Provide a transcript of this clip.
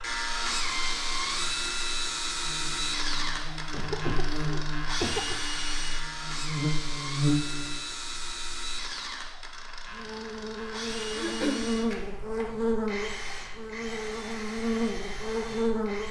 (no speech)